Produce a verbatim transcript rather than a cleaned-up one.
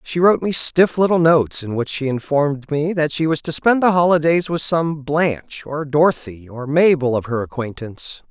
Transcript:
She wrote me stiff little notes in which she informed me that she was to spend the holidays with some Blanche or Dorothy or Mabel of her acquaintance.